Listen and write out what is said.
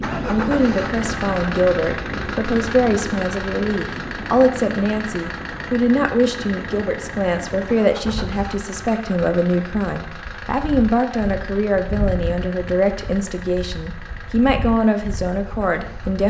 including the crestfallen Gilbert, proposed various plans of relief, all except Nancy, who did not wish to meet Gilbert's glance for fear that she should have to suspect him of a new crime. Having embarked on a career of villainy under her direct instigation, he might go on of his own accord, endeavoring